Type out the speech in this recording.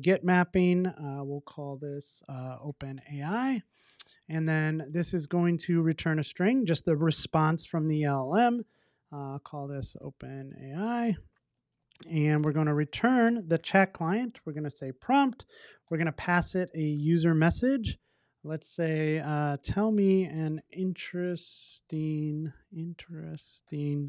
Git mapping. We'll call this OpenAI. And then this is going to return a string, just the response from the LLM. Call this OpenAI. And we're going to return the chat client. We're going to say prompt. We're going to pass it a user message. Let's say, tell me an interesting